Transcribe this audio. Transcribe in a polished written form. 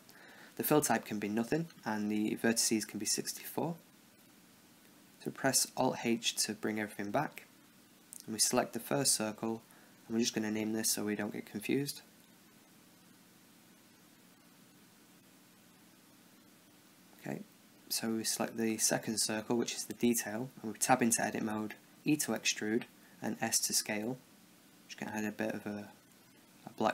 The fill type can be nothing, and the vertices can be 64. So press Alt-H to bring everything back, and we select the first circle, and we're just going to name this so we don't get confused. Okay, so we select the second circle, which is the detail, and we tab into edit mode, E to extrude, and S to scale. Just going to add a bit of a black